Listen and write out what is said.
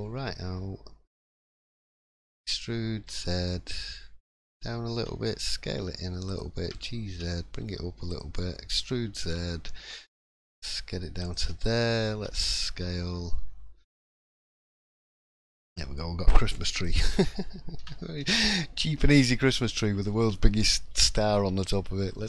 Alright, I'll extrude Z down a little bit, scale it in a little bit, GZ, bring it up a little bit, extrude Z, let's get it down to there, let's scale. There we go, we've got a Christmas tree. Very cheap and easy Christmas tree with the world's biggest star on the top of it.